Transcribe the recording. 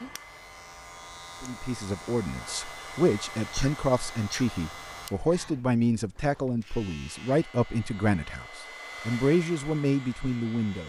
Pieces of ordnance, which at Pencroft's and Chihee were hoisted by means of tackle and pulleys right up into Granite House, and braziers were made between the window